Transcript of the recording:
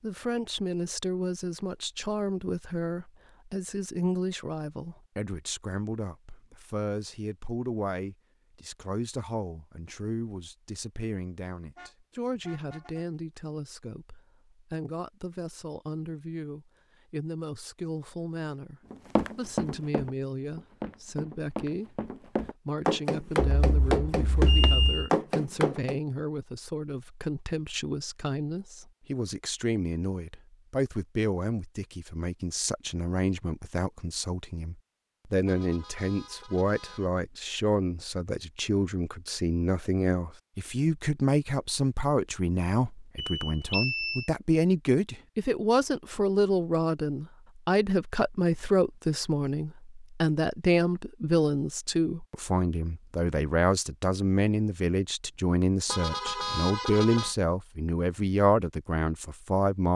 The French minister was as much charmed with her as his English rival. Edred scrambled up. The furs he had pulled away disclosed a hole, and True was disappearing down it. Georgie had a dandy telescope and got the vessel under view in the most skillful manner. "Listen to me, Amelia," said Becky, marching up and down the room before the other and surveying her with a sort of contemptuous kindness. He was extremely annoyed, both with Bill and with Dickie, for making such an arrangement without consulting him. Then an intense white light shone so that the children could see nothing else. "If you could make up some poetry now," Edred went on, "would that be any good?" "If it wasn't for little Rawdon, I'd have cut my throat this morning, and that damned villains too." Find him, though they roused a dozen men in the village to join in the search, and old Bill himself, who knew every yard of the ground for 5 miles,